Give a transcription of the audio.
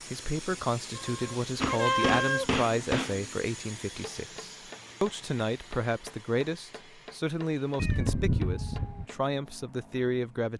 His paper constituted what is called the Adams Prize Essay for 1856. Approach tonight perhaps the greatest, certainly the most conspicuous, triumphs of the theory of gravitation.